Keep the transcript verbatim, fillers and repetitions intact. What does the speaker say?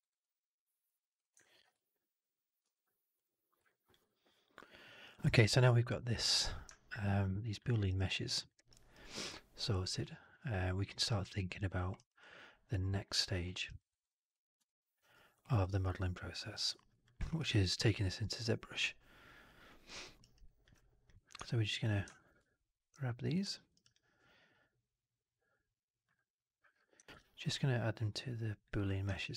Okay, so now we've got this, um, these Boolean meshes sorted. Uh, we can start thinking about the next stage of the modelling process, which is taking this into ZBrush. So we're just going to grab these, just going to add them to the Boolean meshes